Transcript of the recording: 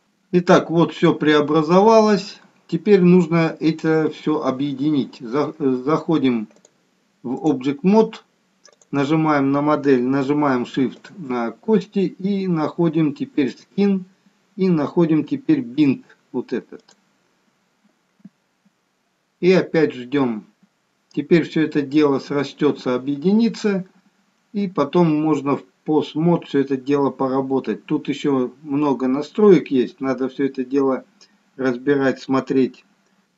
Итак, вот все преобразовалось. Теперь нужно это все объединить. Заходим в Object Mode, нажимаем на модель, нажимаем Shift на кости и находим теперь Skin и находим теперь Bind, вот этот. И опять ждем. Теперь все это дело срастется, объединится, и потом можно в Post-Mode все это дело поработать. Тут еще много настроек есть, надо все это дело разбирать, смотреть.